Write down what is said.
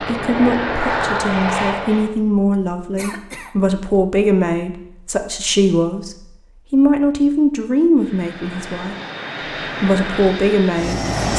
He could not picture to himself anything more lovely, but a poor beggar maid, such as she was, he might not even dream of making his wife. But a poor beggar maid,